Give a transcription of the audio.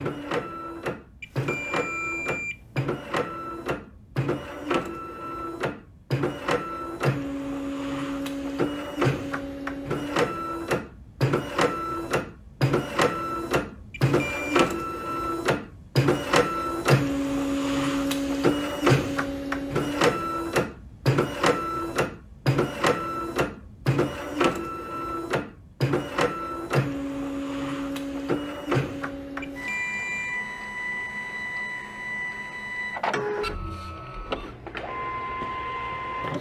(no speech)